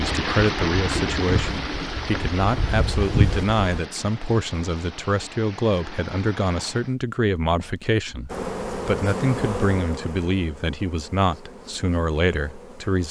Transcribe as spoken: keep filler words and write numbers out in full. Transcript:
is to credit the real situation. He could not absolutely deny that some portions of the terrestrial globe had undergone a certain degree of modification, but nothing could bring him to believe that he was not, sooner or later, to resist